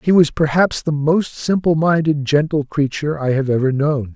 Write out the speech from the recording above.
He was perhaps the most simple-minded, gentle creature I have ever known.